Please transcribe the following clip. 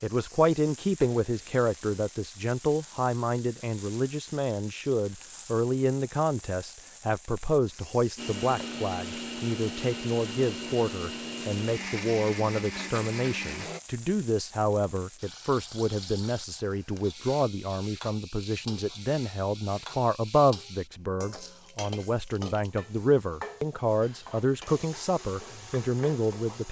It was quite in keeping with his character that this gentle, high-minded, and religious man should, early in the contest, have proposed to hoist the black flag, neither take nor give quarter, and make the war one of extermination. To do this, however, it first would have been necessary to withdraw the army from the positions it then held not far above Vicksburg, on the western bank of the river. Cards, others cooking supper, intermingled with the